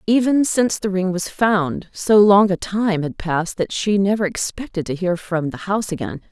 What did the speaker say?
Even since the ring was found, so long a time had passed that she never expected to hear from the house again.